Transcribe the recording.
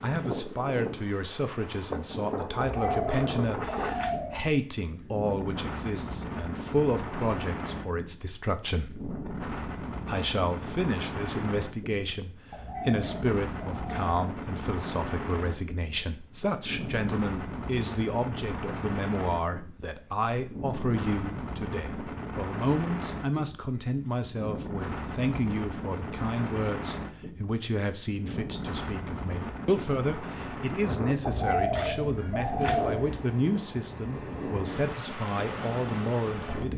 I have aspired to your suffrages and sought the title of your pensioner, hating all which exists and full of projects for its destruction. I shall finish this investigation in a spirit of calm and philosophical resignation. Such, gentlemen, is the object of the memoir that I offer you today. For the moment, I must content myself with thanking you for the kind words in which you have seen fit to speak of me. Still further, it is necessary to show the method by which the new system will satisfy all the moral and political